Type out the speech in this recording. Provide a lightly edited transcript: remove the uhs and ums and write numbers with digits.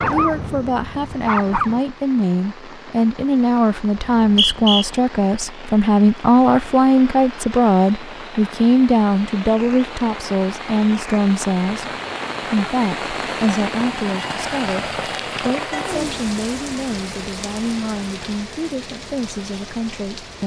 We worked for about half an hour with might and main, and in an hour from the time the squall struck us, from having all our flying kites abroad, we came down to double-reefed topsails and the storm sails. In fact, as I afterwards discovered, great concession may be made the dividing line between two different faces of the country.